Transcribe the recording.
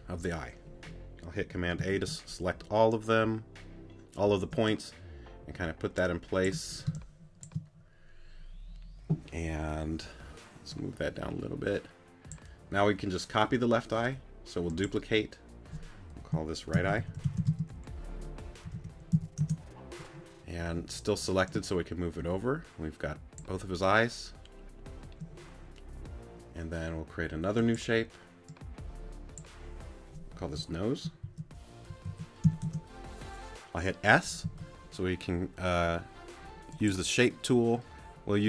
of the eye. I'll hit Command A to select all of them, all of the points, and kind of put that in place. And let's move that down a little bit. Now we can just copy the left eye. So we'll duplicate. We'll call this right eye. And still selected so we can move it over. We've got both of his eyes. And then we'll create another new shape. Call this nose. I'll hit S so we can use the shape tool. We'll use